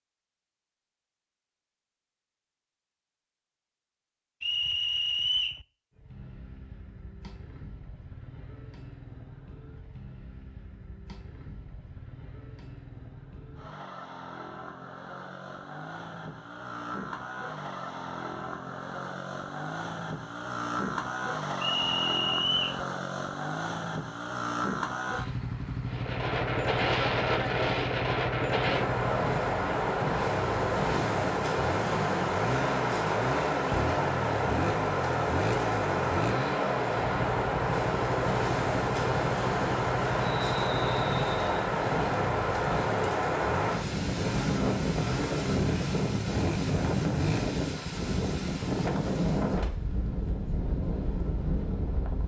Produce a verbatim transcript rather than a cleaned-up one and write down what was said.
(no speech)